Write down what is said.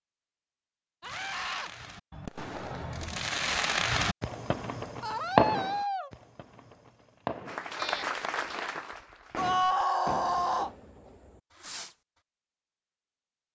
(no speech)